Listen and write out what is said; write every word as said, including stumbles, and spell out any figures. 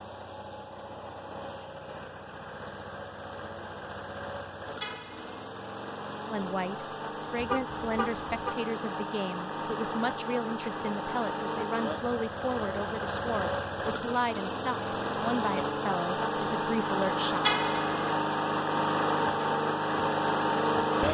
And white, fragrant, slender spectators of the game, but with much real interest in the pellets as they run slowly forward over the sward, or collide and stop, one by its fellow, with a brief alert shot.